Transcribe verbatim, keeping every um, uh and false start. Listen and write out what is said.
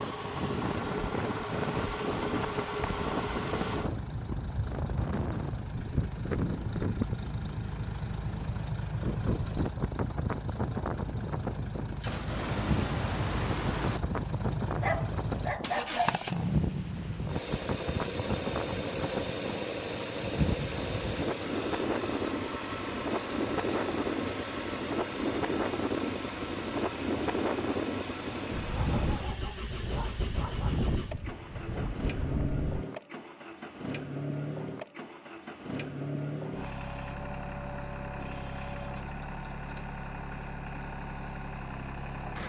(no speech)